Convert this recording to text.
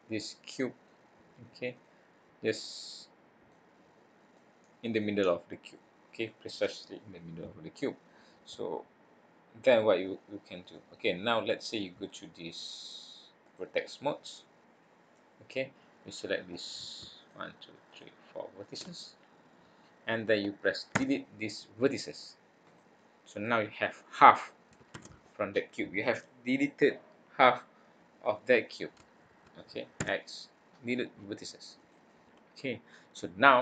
this cube. Okay, just in the middle of the cube. Okay, precisely in the middle of the cube. So then what you can do. Okay, now let's say you go to this vertex modes. Okay, you select this 1, 2, 3, 4 vertices, and then you press delete these vertices. So now you have half from that cube. You have deleted half of that cube. Okay, X delete vertices. Okay, so now